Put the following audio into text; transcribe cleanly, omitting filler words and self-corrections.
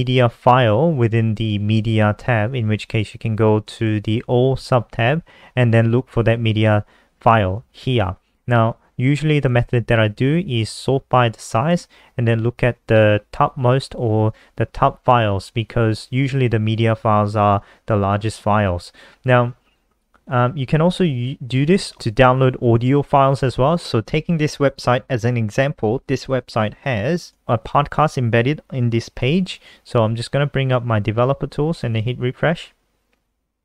media file within the media tab, in which case you can go to the all sub tab and then look for that media file here. Now usually the method that I do is sort by the size and then look at the topmost or the top files, because usually the media files are the largest files. Now you can also do this to download audio files as well. So taking this website as an example, this website has a podcast embedded in this page. So I'm just going to bring up my developer tools and then hit refresh.